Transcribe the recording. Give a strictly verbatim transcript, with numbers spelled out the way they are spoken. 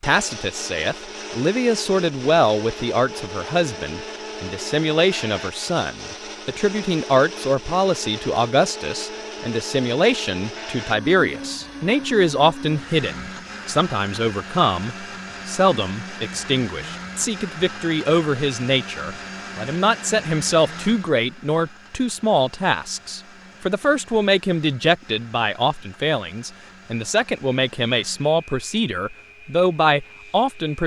Tacitus saith, Livia sorted well with the arts of her husband, and dissimulation of her son, attributing arts or policy to Augustus, and dissimulation to Tiberius. Nature is often hidden, sometimes overcome, seldom extinguished. Seeketh victory over his nature. Let him not set himself too great nor too small tasks. For the first will make him dejected by often failings, and the second will make him a small proceeder, though by often